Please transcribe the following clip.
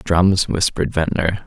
drums, whispered Ventnor.